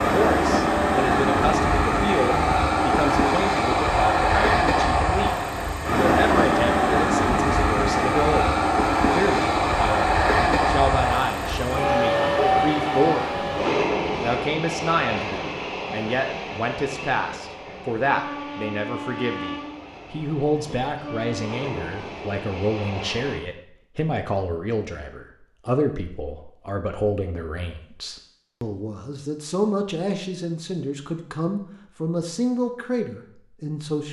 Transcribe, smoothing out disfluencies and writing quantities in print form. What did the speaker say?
horse that has been accustomed to the field becomes acquainted with the proper height at which he can leap. Wherever a tamper exceeds his force and ability. Clearly, however, shall thine eyes show unto me 3-4. Thou camest nigh unto them, and yet wentest past, for that they never forgive thee. He who holds back rising anger, like a rolling chariot, him I call a real driver. Other people are but holding their reins. It was that so much ashes and cinders could come from a single crater in so